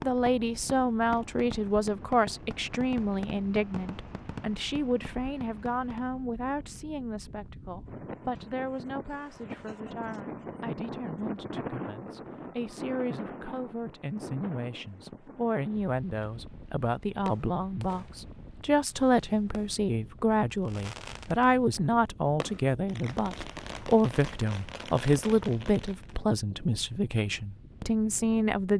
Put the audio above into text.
The lady so maltreated was of course extremely indignant, and she would fain have gone home without seeing the spectacle, but there was no passage for retiring. I determined to commence a series of covert insinuations or innuendos about the oblong box, just to let him perceive gradually that I was not altogether the butt or victim of his little bit of pleasant mystification. Scene of the